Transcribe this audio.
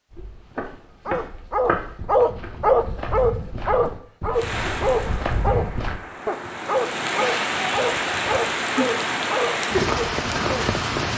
(no speech)